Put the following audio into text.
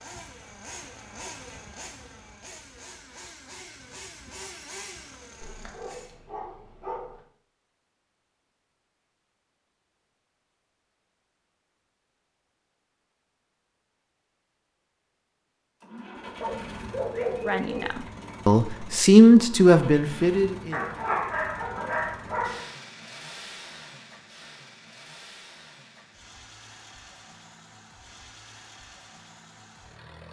Run you now. Seemed to have been fitted in.